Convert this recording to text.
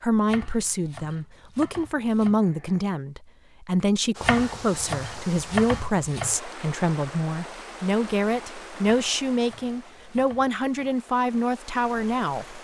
Her mind pursued them, looking for him among the condemned, and then she clung closer to his real presence and trembled more. No garret, no shoemaking, no 105 North Tower now,